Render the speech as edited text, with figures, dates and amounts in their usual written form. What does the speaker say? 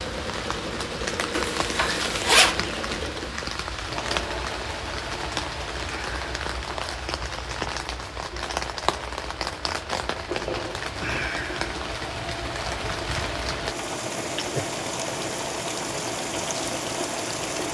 (no speech)